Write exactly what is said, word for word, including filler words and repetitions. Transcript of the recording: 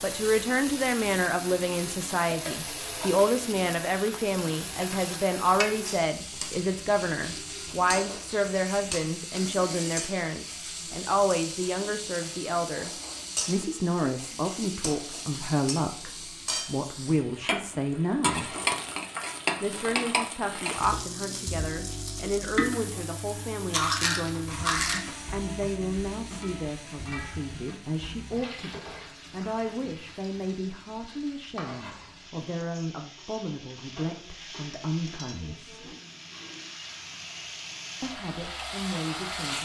but to return to their manner of living in society. The oldest man of every family, as has been already said, is its governor. Wives serve their husbands, and children their parents, and always the younger serves the elder. Missus Norris often talks of her luck. What will she say now? Mister and Missus Tuffy often hunt together, and in early winter the whole family often join in the hunt. And they will now see their cousin treated as she ought to be, and I wish they may be heartily ashamed of their own abominable neglect and unkindness. A habit and ways of thinking.